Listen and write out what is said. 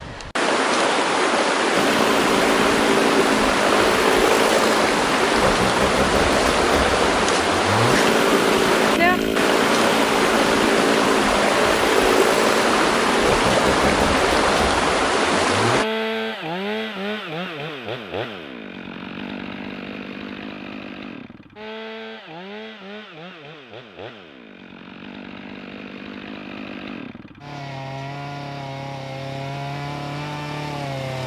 (no speech)